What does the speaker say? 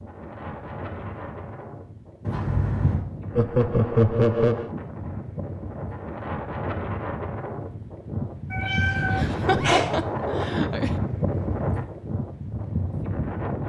(no speech)